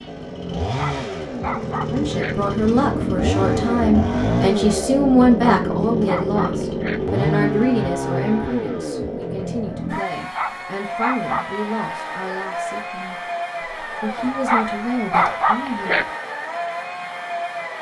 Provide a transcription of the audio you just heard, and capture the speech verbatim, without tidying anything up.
Friendship brought her luck for a short time, and she soon won back all we had lost. But in our greediness or imprudence, we continued to play, and finally we lost our last sequel. For he was not aware that I had